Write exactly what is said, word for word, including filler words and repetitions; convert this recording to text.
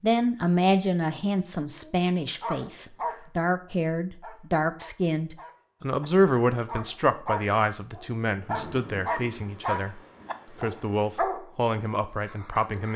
Then imagine a handsome Spanish face, dark-haired, dark-skinned. An observer would have been struck by the eyes of the two men who stood there facing each other. Cursed the wolf, hauling him upright and propping him